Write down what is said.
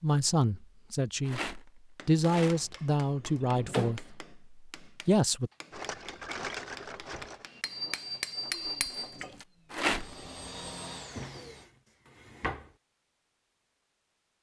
"My son," said she, "desirest thou to ride forth?" "Yes."